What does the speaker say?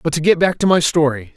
But to get back to my story,